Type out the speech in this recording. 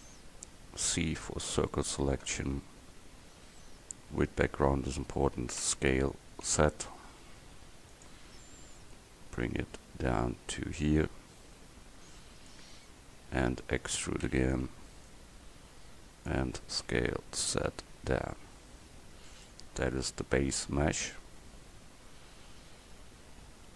C for circle selection. With background is important. Scale set. Bring it down to here. And extrude again. And scale set down. That is the base mesh.